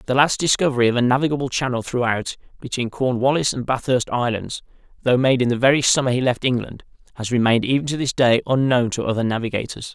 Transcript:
The last discovery of a navigable channel throughout between Cornwallis and Bathurst Islands, though made in the very summer he left England, has remained even to this day unknown to other navigators.